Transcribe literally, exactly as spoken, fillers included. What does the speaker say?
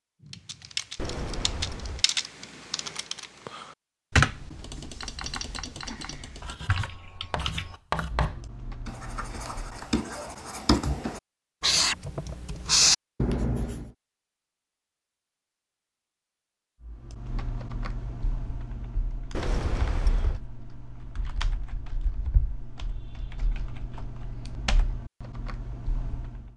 (no speech)